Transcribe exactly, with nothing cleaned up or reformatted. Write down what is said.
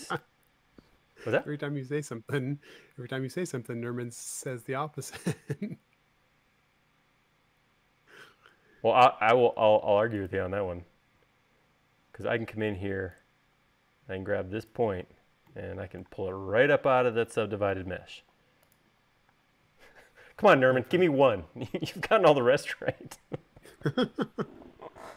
What's that? Every time you say something, every time you say something, Nerman says the opposite. Well, I, I will. I'll, I'll argue with you on that one, because I can come in here, I can grab this point, and I can pull it right up out of that subdivided mesh. Come on, Nerman, give me one. You've gotten all the rest right.